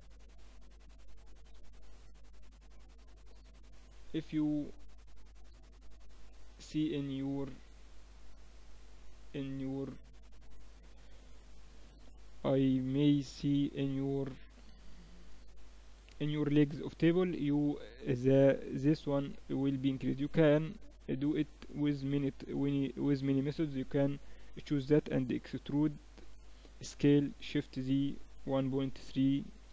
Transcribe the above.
if you see in your I may see in your legs of table, this one will be increased. You can do it with many methods. You can choose that and extrude scale, shift Z 1.3